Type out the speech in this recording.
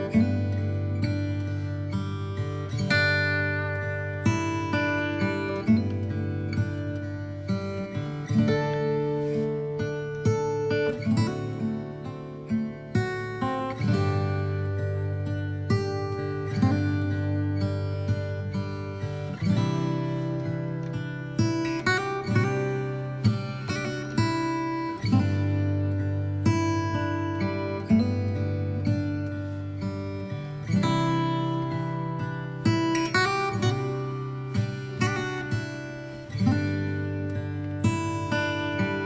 (no speech)